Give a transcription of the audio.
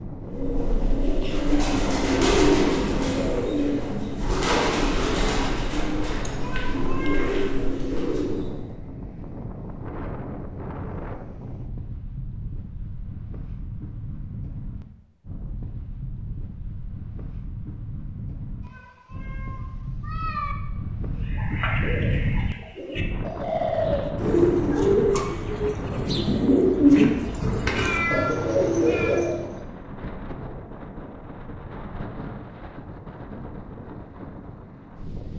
(no speech)